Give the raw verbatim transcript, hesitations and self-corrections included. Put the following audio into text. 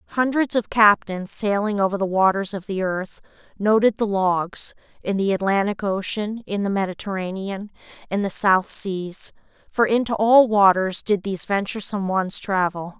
Hundreds of captains sailing over the waters of the earth noted the logs in the Atlantic Ocean, in the Mediterranean, in the South Seas, for into all waters did these venturesome ones travel.